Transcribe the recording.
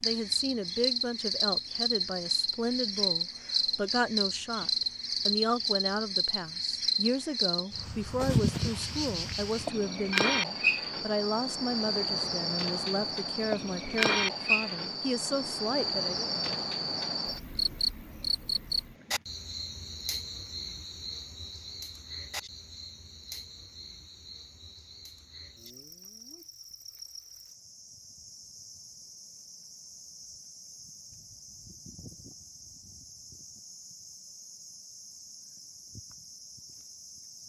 They had seen a big bunch of elk headed by a splendid bull, but got no shot, and the elk went out of the pass. Years ago, before I was through school, I was to have been there, but I lost my mother just then and was left the care of my paralytic father. He is so slight that I didn't.